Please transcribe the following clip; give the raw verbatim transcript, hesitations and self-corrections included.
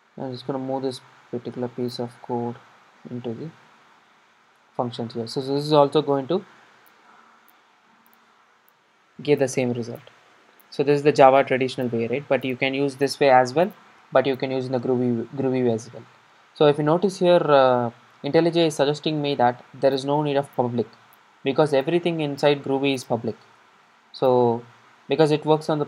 I'm just going to move this particular piece of code into the functions here. So, so this is also going to give the same result. So this is the Java traditional way, right? But you can use this way as well, but you can use in the Groovy, Groovy way as well. So if you notice here, uh, IntelliJ is suggesting me that there is no need of public, because everything inside Groovy is public. So because it works on the